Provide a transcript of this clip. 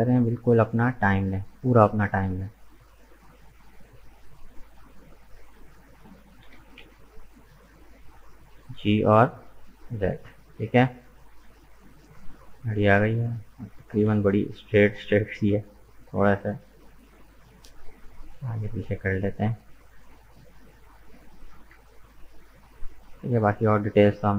करें, बिल्कुल अपना टाइम लें, पूरा अपना टाइम लें। जी और Z, ठीक है, घड़ी आ गई है, तकरीबन बड़ी स्ट्रेट सी है, थोड़ा सा आगे पीछे कर लेते हैं, ठीक है। बाकी और डिटेल्स तो हम